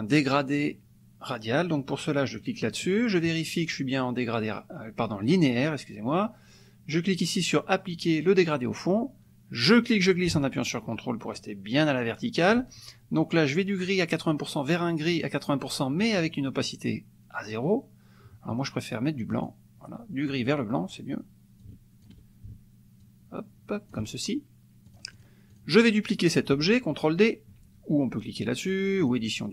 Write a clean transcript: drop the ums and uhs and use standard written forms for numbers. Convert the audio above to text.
dégradé radial. Donc pour cela, je clique là-dessus, je vérifie que je suis bien en dégradé, linéaire, excusez-moi. Je clique ici sur appliquer le dégradé au fond. Je clique, je glisse en appuyant sur CTRL pour rester bien à la verticale. Donc là, je vais du gris à 80% vers un gris à 80%, mais avec une opacité à 0. Alors moi, je préfère mettre du blanc. Voilà, du gris vers le blanc, c'est mieux. Hop, comme ceci. Je vais dupliquer cet objet, CTRL D, ou on peut cliquer là-dessus, ou édition